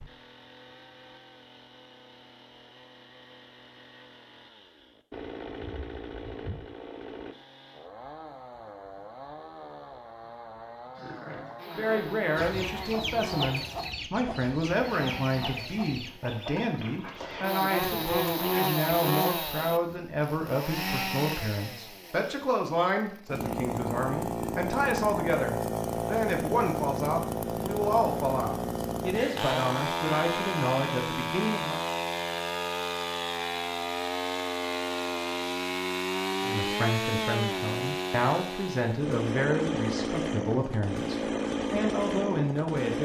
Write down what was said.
Very rare and interesting specimen. My friend was ever inclined to be a dandy, and I suppose he is now more proud than ever of his personal appearance. Fetch a clothesline, said the king to his army, and tie us all together. Then if one falls off, we will all fall off. It is by honor that I should acknowledge at the beginning in a frank and friendly tone, now presented a very respectable appearance. And although in no way